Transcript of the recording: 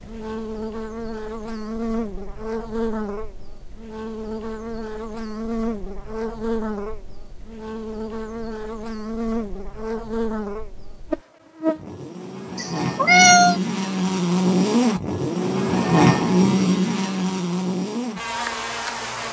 (no speech)